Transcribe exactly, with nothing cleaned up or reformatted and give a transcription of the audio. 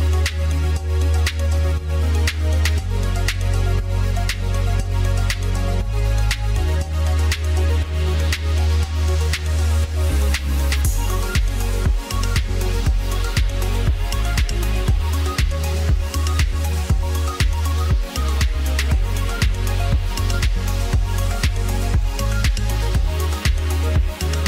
(no speech)